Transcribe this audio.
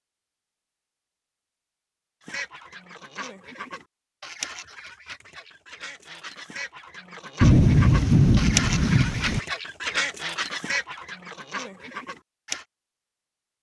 (no speech)